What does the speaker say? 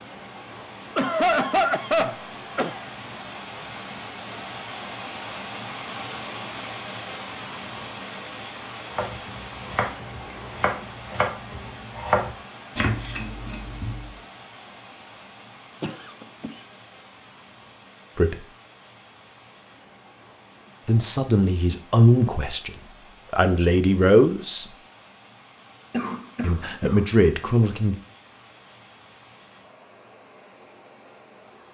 Frick. Then suddenly his own question. And Lady Rose? At Madrid, chronicling